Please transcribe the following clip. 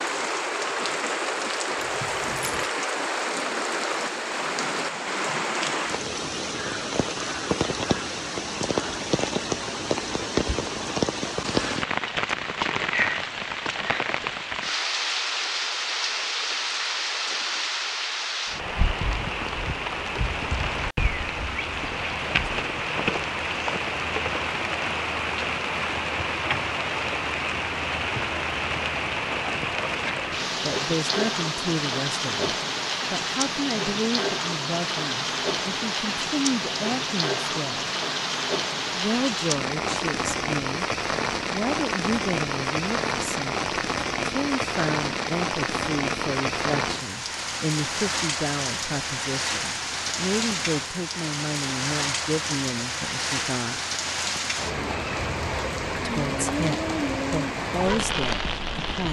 There's nothing to the rest of it. But how can I believe that you love me if you continued acting this way? Well, George, she exclaimed, why don't you go to my room and sleep? Terry found ample food for reflection in the $50 proposition. Maybe they'd take my money and won't give me anything, she thought. Towards him, from Forest